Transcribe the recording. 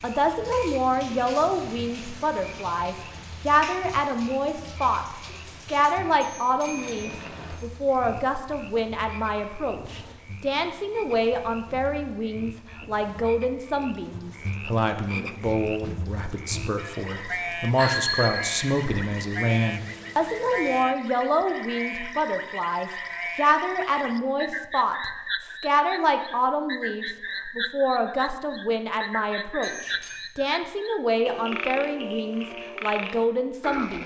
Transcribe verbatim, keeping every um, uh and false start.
A dozen or more yellow-winged butterflies gather at a moist spot, scatter like autumn leaves before a gust of wind at my approach, dancing away on fairy wings like golden sunbeams. Calliope made a bold, rapid spurt forward. The marshals crowd smoke at him as he ran. A dozen or more yellow-winged butterflies gather at a moist spot, scatter like autumn leaves before a gust of wind at my approach, dancing away on fairy wings like golden sunbeams.